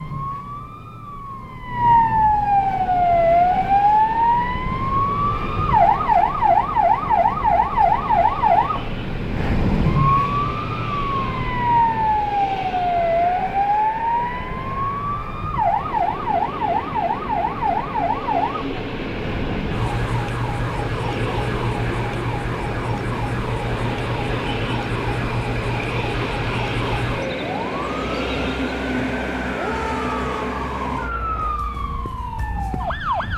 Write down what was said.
(no speech)